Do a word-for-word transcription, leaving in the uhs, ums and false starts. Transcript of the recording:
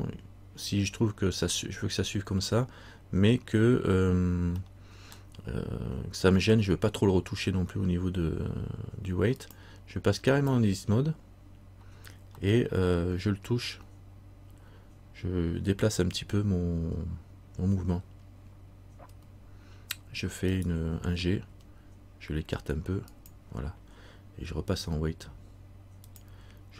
si je trouve que ça, je veux que ça suive comme ça, mais que, euh, euh, que ça me gêne, je veux pas trop le retoucher non plus au niveau de, du weight. Je passe carrément en edit mode et euh, je le touche. Je déplace un petit peu mon, mon mouvement. Je fais une, un G, je l'écarte un peu, voilà, et je repasse en weight. Je